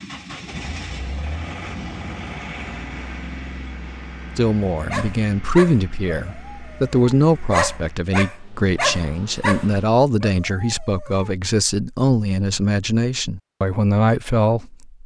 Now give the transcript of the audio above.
Still more began proving to Pierre that there was no prospect of any great change, and that all the danger he spoke of existed only in his imagination. When the night fell,